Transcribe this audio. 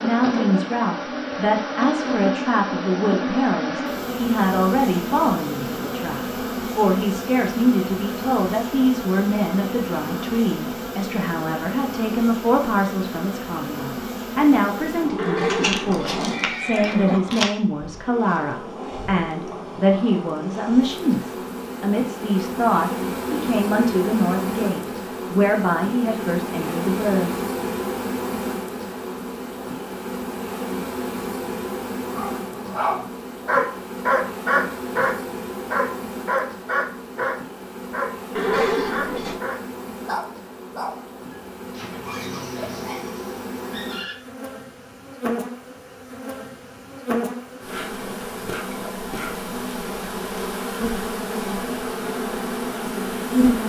mountainous route, that as for a trap of the Wood Perilous, he had already fallen into the trap, for he scarce needed to be told that these were men of the Dry Tree. Esther, however, had taken the 4 parcels from its comrade, and now presented them to the 4, saying that his name was Kalara, and that he was a machinist. Amidst these thoughts, he came unto the north gate, whereby he had first entered the burg.